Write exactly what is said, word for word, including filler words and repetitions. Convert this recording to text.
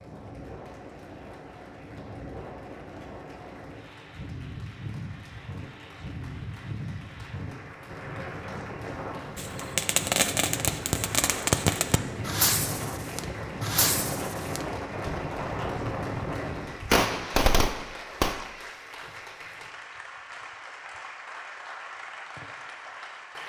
(no speech)